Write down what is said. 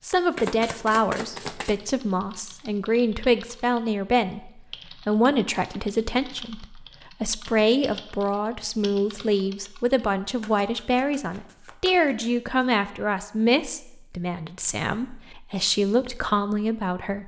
Some of the dead flowers, bits of moss, and green twigs fell near Ben, and one attracted his attention. A spray of broad, smooth leaves with a bunch of whitish berries on it. "Dared you come after us, miss?" demanded Sam, as she looked calmly about her.